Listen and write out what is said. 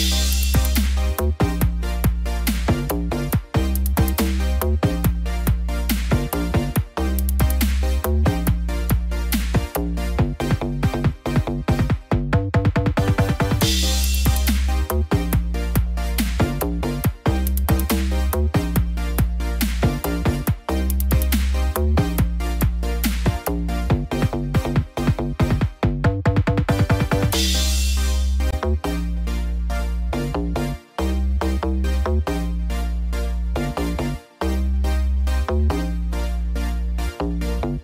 (no speech)